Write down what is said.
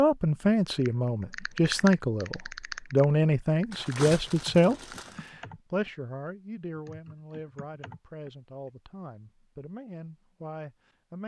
Stop and fancy a moment. Just think a little. Don't anything suggest itself? Bless your heart, you dear women live right in the present all the time. But a man, why, a man